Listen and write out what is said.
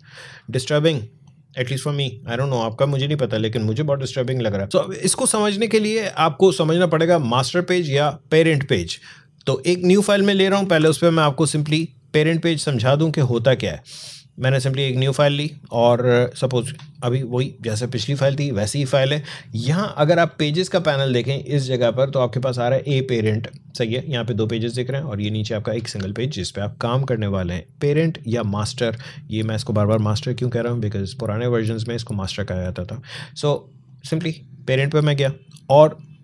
Disturbing, at least for me. I don't know आपका मुझे नहीं पता, लेकिन मुझे बहुत डिस्टर्बिंग लग रहा है। सो इसको समझने के लिए आपको समझना पड़ेगा मास्टर पेज या पेरेंट पेज। तो एक न्यू फाइल में ले रहा हूँ, पहले उस पर मैं आपको सिंपली पेरेंट पेज समझा दूँ कि होता क्या है। मैंने सिंपली एक न्यू फाइल ली और सपोज अभी वही जैसे पिछली फाइल थी वैसी ही फाइल है। यहाँ अगर आप पेजेस का पैनल देखें इस जगह पर, तो आपके पास आ रहा है ए पेरेंट, सही है। यहाँ पे 2 पेजेस दिख रहे हैं और ये नीचे आपका एक सिंगल पेज जिस पे आप काम करने वाले हैं, पेरेंट या मास्टर। ये मैं इसको बार बार मास्टर क्यों कह रहा हूँ, बिकॉज पुराने वर्जन्स में इसको मास्टर कहा जाता था। सो सिंपली पेरेंट पे मैं गया और